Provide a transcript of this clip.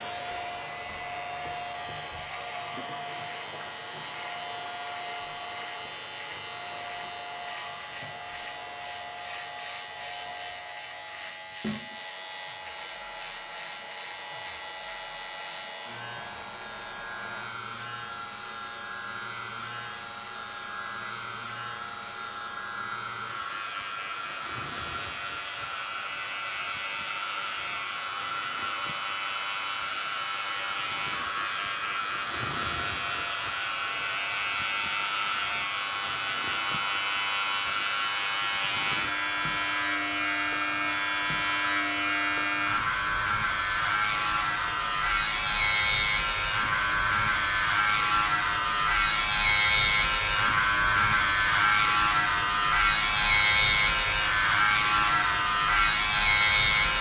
(no speech)